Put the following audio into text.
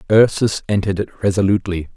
Ursus entered it resolutely,